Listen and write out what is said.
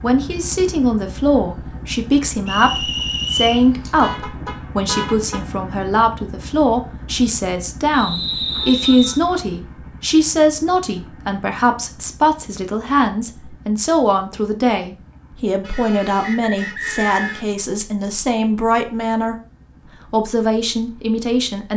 When he's sitting on the floor, she picks him up, saying up. When she puts him from her lap to the floor, she says down. If he is naughty, she says naughty, and perhaps spats his little hands, and so on through the day. He had pointed out many sad cases in the same bright manner. Observation, imitation, and